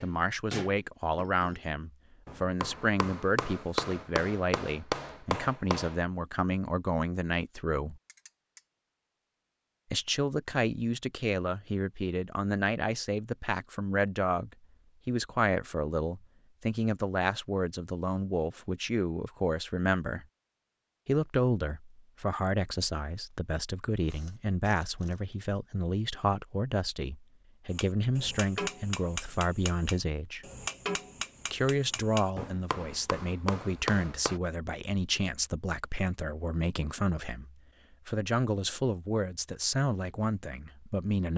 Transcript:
The marsh was awake all around him, for in the spring the bird people sleep very lightly, and companies of them were coming or going the night through. "As Chil the Kite used Akela," he repeated, "on the night I saved the pack from Red Dog." He was quiet for a little, thinking of the last words of the Lone Wolf, which you, of course, remember. He looked older, for hard exercise, the best of good eating, and baths whenever he felt in the least hot or dusty, had given him strength and growth far beyond his age. Curious drawl in the voice that made Mowgli turn to see whether by any chance the Black Panther were making fun of him, for the jungle is full of words that sound like one thing but mean another.